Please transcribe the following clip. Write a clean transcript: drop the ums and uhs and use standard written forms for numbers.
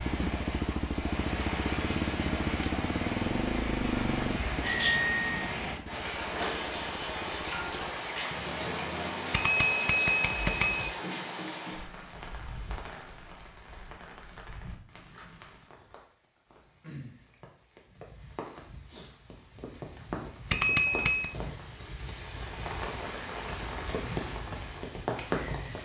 (no speech)